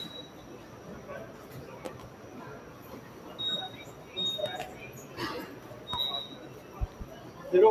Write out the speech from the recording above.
(no speech)